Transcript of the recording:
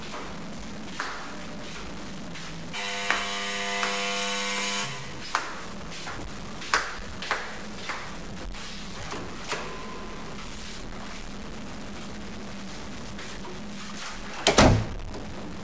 (no speech)